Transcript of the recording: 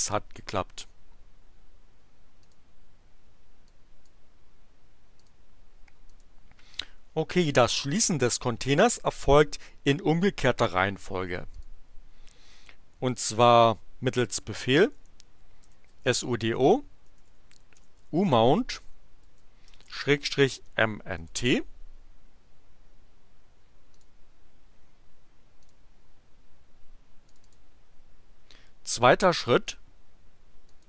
Es hat geklappt. Okay, das Schließen des Containers erfolgt in umgekehrter Reihenfolge. Und zwar mittels Befehl sudo umount /mnt zweiter Schritt